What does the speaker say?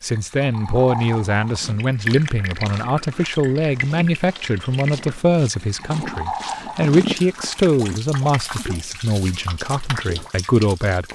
Since then, poor Niels Andersen went limping upon an artificial leg manufactured from one of the firs of his country, and which he extolled as a masterpiece of Norwegian carpentry. A good or bad